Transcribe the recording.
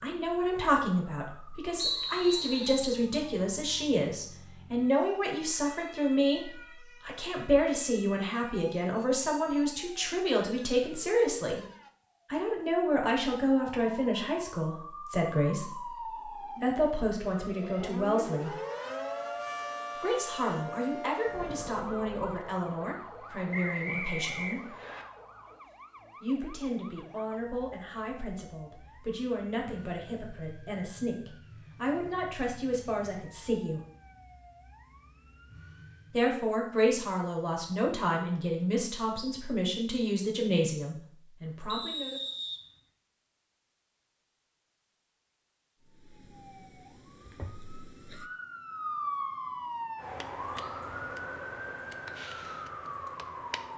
I know what I'm talking about, because I used to be just as ridiculous as she is. And knowing what you suffered through me, I can't bear to see you unhappy again over someone who is too trivial to be taken seriously." "I don't know where I shall go after I finish high school," said Grace. "Ethel Post wants me to go to Wellesley." "Grace Harlow, are you ever going to stop mourning over Eleanor?" cried Miriam impatiently. "You pretend to be honorable and high-principled, but you are nothing but a hypocrite and a sneak. I would not trust you as far as I could see you." Therefore, Grace Harlow lost no time in getting Miss Thompson's permission to use the gymnasium, and promptly notified.